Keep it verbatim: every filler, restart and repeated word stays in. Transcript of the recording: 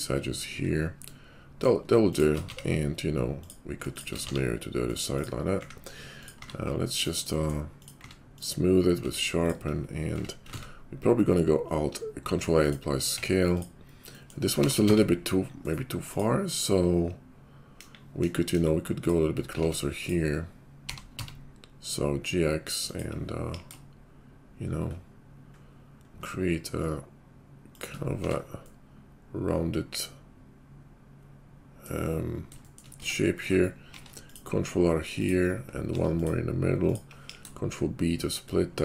edges here. That'll, that'll do. And, you know, we could just mirror to the other side like that. Uh, let's just uh, smooth it with sharpen, and we're probably going to go Alt, Control A and apply scale. This one is a little bit too, maybe too far, so we could, you know, we could go a little bit closer here. So G X and, uh, you know, create a kind of a rounded um, shape here. Control R here, and one more in the middle. Control B to split that.